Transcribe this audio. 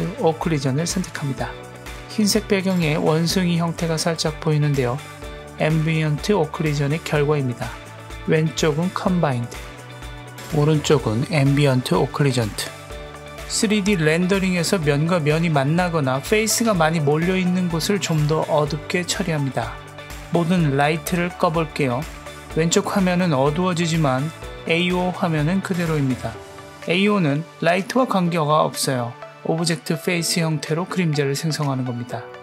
오크리전을 선택합니다. 흰색 배경에 원숭이 형태가 살짝 보이는데요. 앰비언트 오크리전의 결과입니다. 왼쪽은 컴바인드, 오른쪽은 앰비언트 오클리전트. 3D 렌더링에서 면과 면이 만나거나 페이스가 많이 몰려있는 곳을 좀 더 어둡게 처리합니다. 모든 라이트를 꺼볼게요. 왼쪽 화면은 어두워지지만 AO 화면은 그대로입니다. AO는 라이트와 관계가 없어요. 오브젝트 페이스 형태로 그림자를 생성하는 겁니다.